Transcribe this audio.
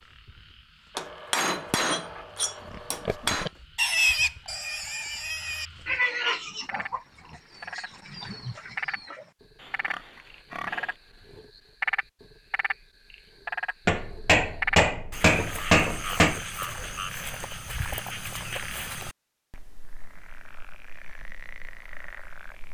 (no speech)